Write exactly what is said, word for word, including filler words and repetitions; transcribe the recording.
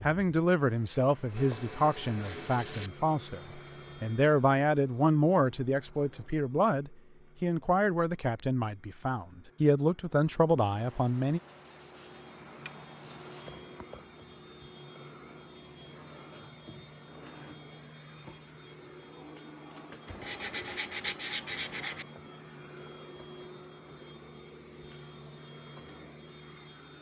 having delivered himself of his decoction of fact and falsehood, and thereby added one more to the exploits of Peter Blood, he inquired where the captain might be found. He had looked with untroubled eye upon many